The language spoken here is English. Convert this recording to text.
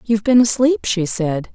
"You've been asleep," she said.